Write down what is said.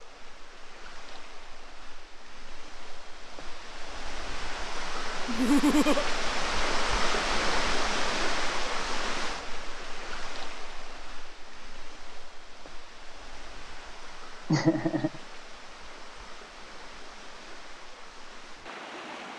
(no speech)